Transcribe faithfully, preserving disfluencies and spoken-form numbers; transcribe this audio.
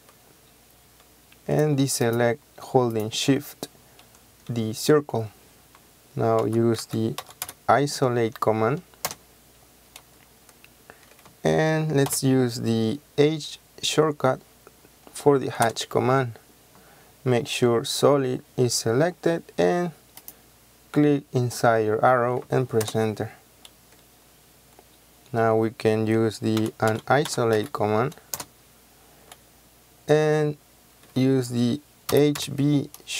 and deselect holding shift the circle. Now use the isolate command and let's use the H shortcut for the hatch command. Make sure solid is selected and click inside your arrow and press enter. Now we can use the unisolate command and use the H B